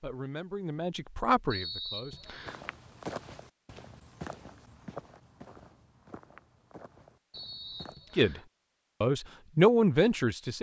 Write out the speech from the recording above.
but remembering the magic property of the clothes. No one ventures to say